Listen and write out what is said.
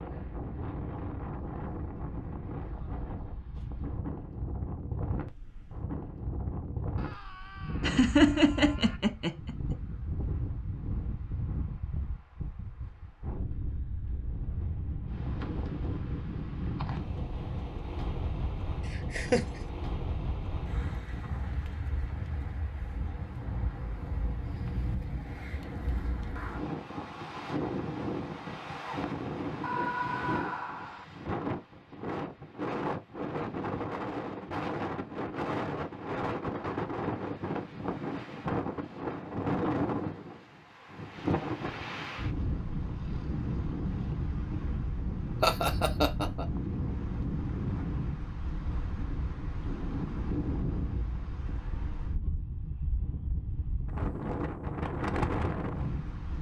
(no speech)